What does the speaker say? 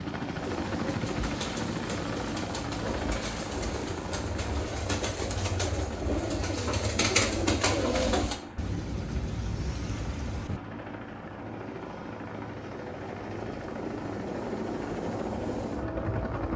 (no speech)